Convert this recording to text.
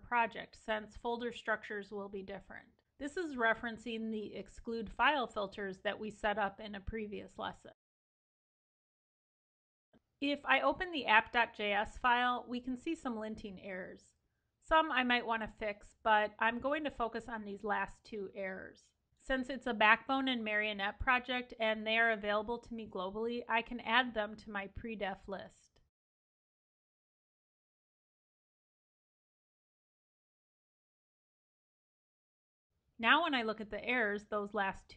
project, since folder structures will be different. This is referencing the exclude file filters that we set up in a previous lesson. If I open the app.js file, we can see some linting errors. Some I might want to fix, but I'm going to focus on these last two errors. Since it's a Backbone and Marionette project and they are available to me globally, I can add them to my pre-def list. Now when I look at the errors, those last